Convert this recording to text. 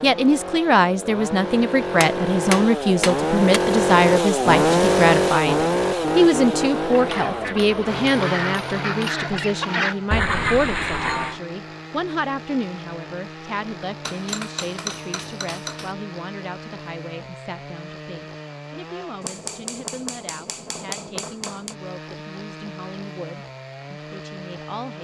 Yet in his clear eyes there was nothing of regret at his own refusal to permit the desire of his life to be gratified. He was in too poor health to be able to handle them after he reached a position where he might have afforded such a luxury. One hot afternoon, however, Tad had left Vinny in the shade of the trees to rest while he wandered out to the highway and sat down to think. In a few moments, Ginny had been let out, Tad taking along the rope that he used in hauling the wood, which he made all